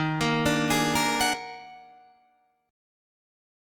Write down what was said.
(no speech)